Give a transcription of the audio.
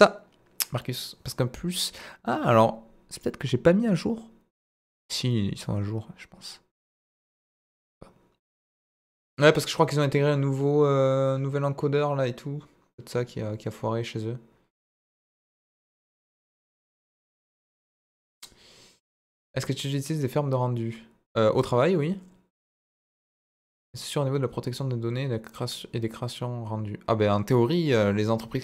ça, Marcus, parce qu'en plus... Ah, alors, c'est peut-être que j'ai pas mis à jour. Si, ils sont à jour, je pense. Ouais, parce que je crois qu'ils ont intégré un nouvel encodeur, là, et tout. C'est ça qui a foiré chez eux. Est-ce que tu utilises des fermes de rendu? Au travail, oui. C'est sûr au niveau de la protection des données et des créations rendues. Ah ben en théorie, les entreprises